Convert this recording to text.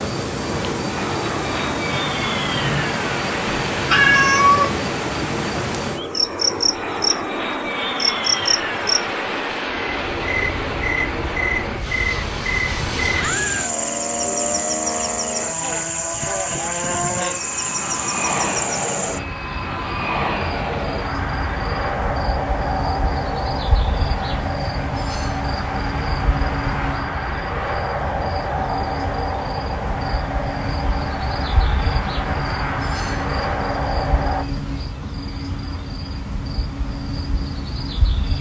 (no speech)